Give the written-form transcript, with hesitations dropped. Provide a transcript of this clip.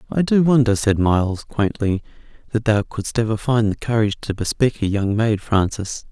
"I do wonder," said Myles, quaintly, "that thou couldst ever find the courage to bespeak a young maid, Francis."